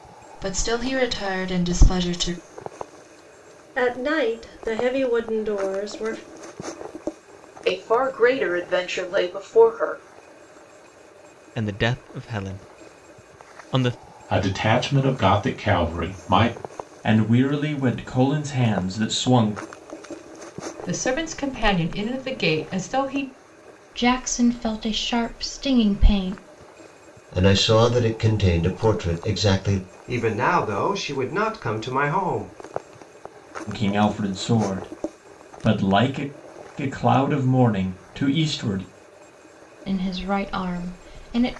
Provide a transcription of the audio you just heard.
But still he retired in displeasure to... At night, the heavy wooden doors were... A far greater adventure lay before her. And the death of Helen. A detachment of Gothic cavalry might... And wearily went Colin's hands that swung... The servant's companion in at the gate as though he... Jackson felt a sharp, stinging pain. And I saw that it contained a portrait exactly... Even now, though, she would not come to my home. King Alfred's sword, but like a cloud of morning to eastward. In his right arm, and it...